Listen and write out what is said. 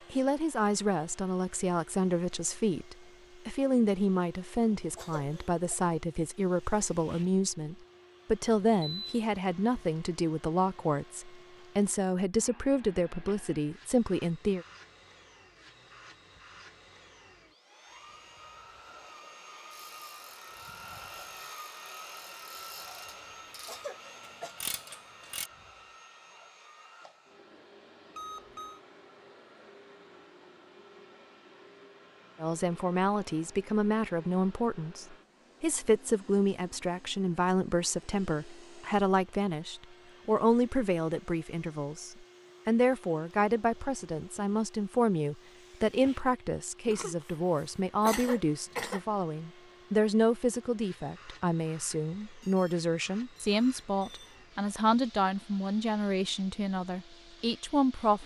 He let his eyes rest on Alexei Alexandrovich's feet, feeling that he might offend his client by the sight of his irrepressible amusement. But till then, he had had nothing to do with the law courts, and so had disapproved of their publicity simply in theory. And formalities become a matter of no importance. His fits of gloomy abstraction and violent bursts of temper had alike vanished, or only prevailed at brief intervals. And therefore, guided by precedents, I must inform you that in practice cases of divorce may all be reduced to the following. There's no physical defect, I may assume, nor desertion. Same spot, and is handed down from one generation to another, each one profiting